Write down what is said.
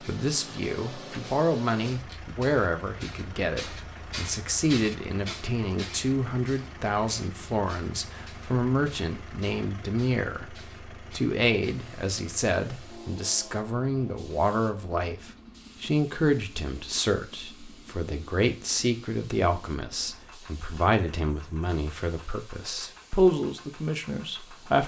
For this view, he borrowed money wherever he could get it, and succeeded in obtaining 200,000 florins from a merchant named De Mere, to aid, as he said, in discovering the water of life. She encouraged him to search for the great secret of the alchemists, and provided him with money for the purpose. Proposals the commissioners. After